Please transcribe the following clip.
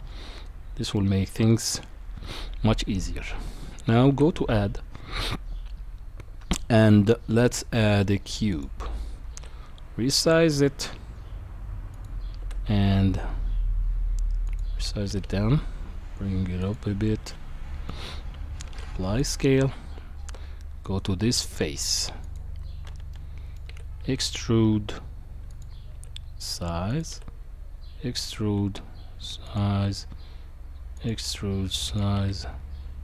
This will make things much easier. Now go to add, and let's add a cube. Resize it and resize it down, bring it up a bit, apply scale, go to this face, extrude size, extrude size, extrude size,